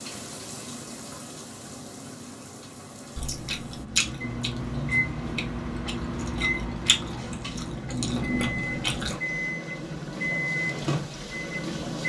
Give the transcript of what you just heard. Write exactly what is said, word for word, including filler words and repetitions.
(no speech)